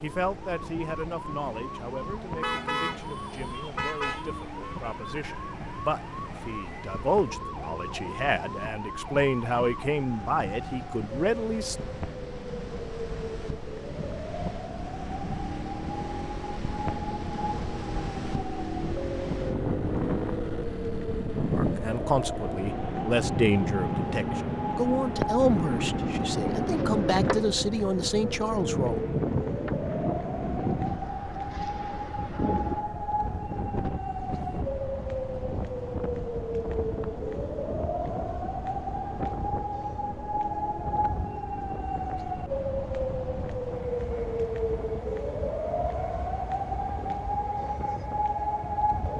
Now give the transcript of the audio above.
He felt that he had enough knowledge, however, to make the conviction of Jimmy a very difficult proposition. But if he divulged the knowledge he had and explained how he came by it, he could readily... and consequently, less danger of detection. Go on to Elmhurst, she said, and then come back to the city on the St. Charles Road.